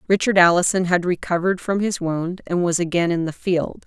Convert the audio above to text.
Richard Allison had recovered from his wound and was again in the field.